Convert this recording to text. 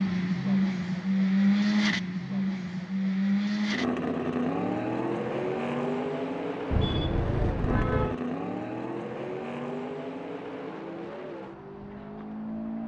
(no speech)